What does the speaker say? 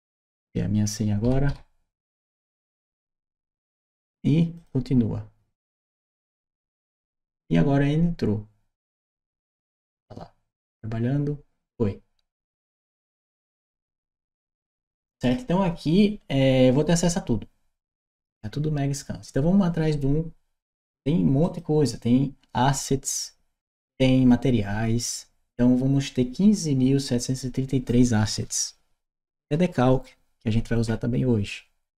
É a minha senha agora. E continua. E agora ele entrou. Olha lá. Trabalhando. Foi. Certo? Então aqui vou ter acesso a tudo. É tudo Mega Scans. Então vamos atrás de um. Tem um monte de coisa. Tem assets. Tem materiais. Então vamos ter 15.733 assets. É Decalc, que a gente vai usar também hoje.